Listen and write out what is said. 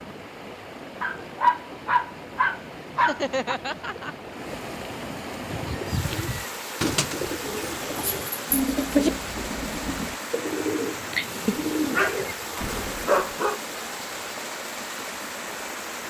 (no speech)